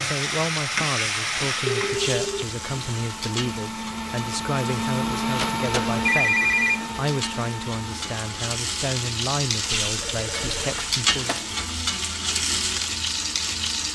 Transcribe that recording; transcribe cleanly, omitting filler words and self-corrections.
So while my father was talking of the church as a company of believers and describing how it was held together by faith, I was trying to understand how the stone and lime of the old place was kept from falling.